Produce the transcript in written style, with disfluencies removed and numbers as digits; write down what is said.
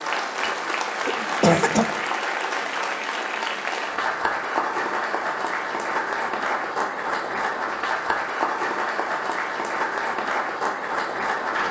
(no speech)